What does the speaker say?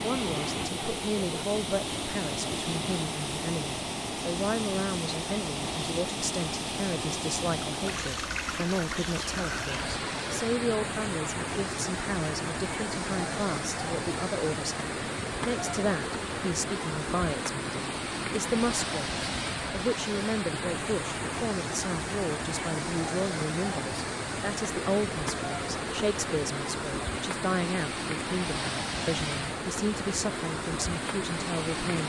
One was that he put nearly the whole breadth of Paris between him and the enemy, though Rime was an enemy, and to what extent he carried his dislike or hatred, Clement could not tell of course. So the old families had gifts and powers of a different and high class to what the other orders had. Next to that, he is speaking of violets, is the musquash, of which you remember the great bush, the form of the South Wall just by the blue drawing room windows. That is the old musquash, Shakespeare's musquash, which is dying out through kingdom now, visionary. He seemed to be suffering from some acute and terrible pain,